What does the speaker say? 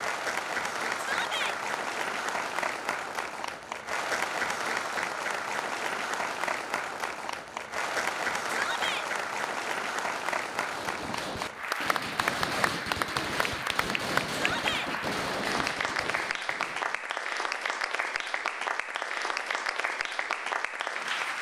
(no speech)